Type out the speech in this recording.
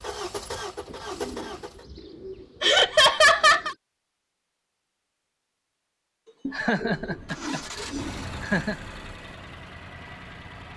(no speech)